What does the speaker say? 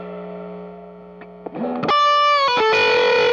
(no speech)